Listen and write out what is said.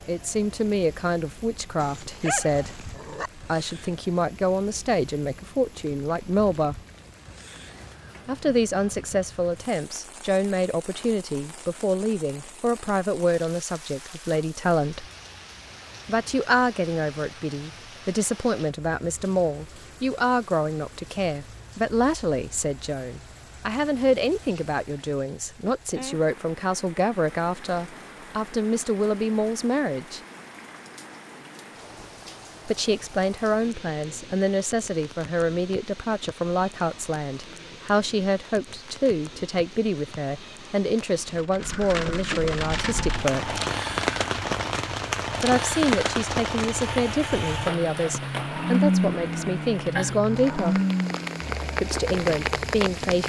It seemed to me a kind of witchcraft, he said. I should think you might go on the stage and make a fortune, like Melba. After these unsuccessful attempts, Joan made opportunity, before leaving, for a private word on the subject with Lady Tallant. But you are getting over it, Biddy. The disappointment about Mr. Maule. You are growing not to care. But latterly, said Joan, I haven't heard anything about your doings, not since you wrote from Castle Gaverick after Mr. Willoughby Maule's marriage. But she explained her own plans and the necessity for her immediate departure from Leichhardt's Land, how she had hoped, too, to take Biddy with her and interest her once more in literary and artistic work. But I've seen that she's taking this affair differently from the others, and that's what makes me think it has gone deeper. Trips to England, being favoured